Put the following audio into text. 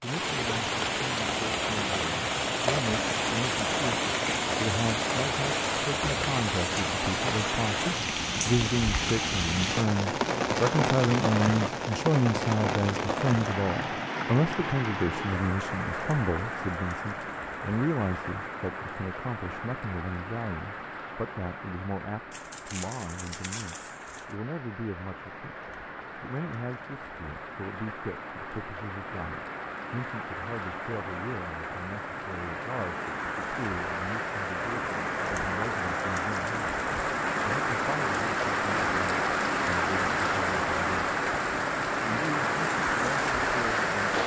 Let the light we have personal contact with the people as possible, visiting sick and infirm, reconciling enemies, and showing themselves as the friends of all. Unless the congregation of the mission is humble, said Vincent, and realizes that it can accomplish nothing of any value, but that it is more apt to mar than to meet, it will never be of much effect. But when it has this spirit, it will be fit for the purposes of God. Vincent could hardly fail to realize how necessary it was to see a new congregation as a residence in his own house. And he could find it